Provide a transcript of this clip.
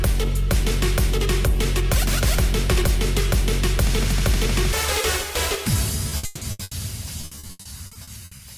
(no speech)